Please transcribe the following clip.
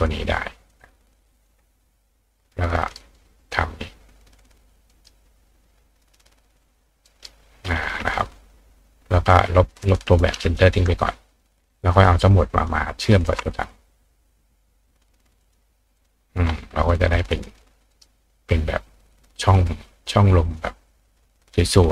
ตัวนี้ได้แล้วก็ทำอีกนะครับแล้วก็ลบตัวแบบเซนเตอร์ทิ้งไปก่อนแล้วค่อยเอาทั้งหมดมาเชื่อมกับตัวต่างเราก็จะได้เป็นแบบช่องลมแบบสวย